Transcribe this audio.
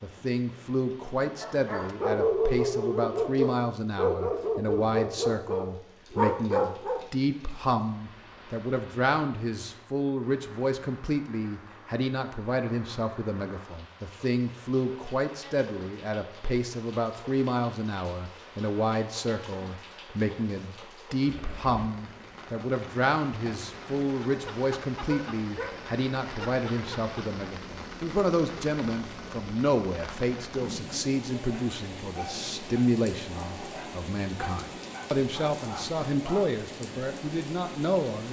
The thing flew quite steadily at a pace of about 3 miles an hour in a wide circle, making a deep hum that would have drowned his full, rich voice completely had he not provided himself with a megaphone. The thing flew quite steadily at a pace of about 3 miles an hour in a wide circle, making a deep hum that would have drowned his full, rich voice completely had he not provided himself with a megaphone. He was one of those gentlemen from nowhere fate still succeeds in producing for the stimulation of mankind. Himself and sought employers for Bert who did not know or